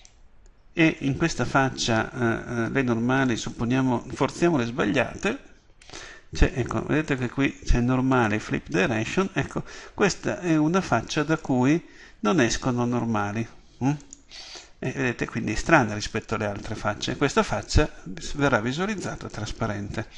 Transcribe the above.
e in questa faccia le normali, supponiamo, forziamo le sbagliate. Ecco, vedete che qui c'è normale flip direction. Ecco, questa è una faccia da cui non escono normali. Vedete, quindi è strana rispetto alle altre facce. Questa faccia verrà visualizzata trasparente.